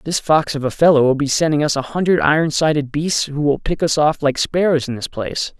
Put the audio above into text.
This fox of a fellow will be sending us 100 iron-sided beasts who will pick us off like sparrows in this place.